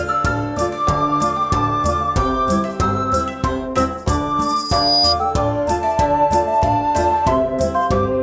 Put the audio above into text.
(no speech)